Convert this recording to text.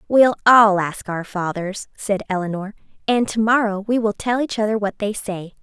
"We'll all ask our fathers," said Eleanor, "and tomorrow we will tell each other what they say."